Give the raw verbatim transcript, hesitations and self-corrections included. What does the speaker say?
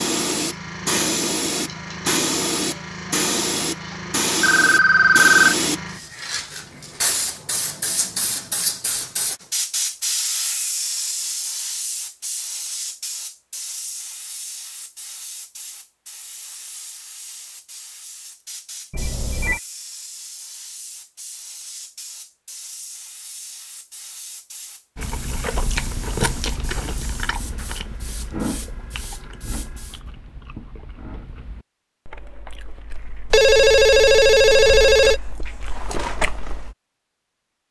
(no speech)